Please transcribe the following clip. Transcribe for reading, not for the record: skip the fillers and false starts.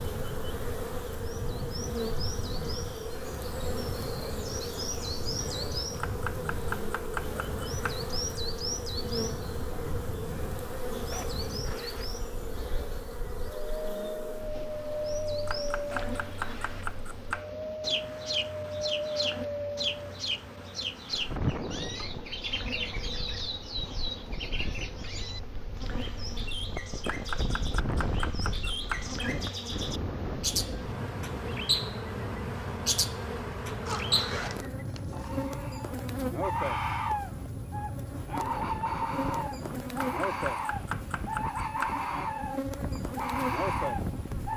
Okay.